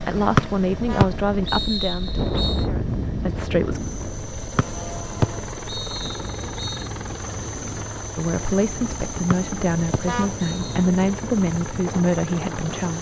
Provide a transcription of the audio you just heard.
At last one evening I was driving up and down Torquay Terrace as the street was where a police inspector noted down our prisoner's name and the names of the men with whose murder he had been charged.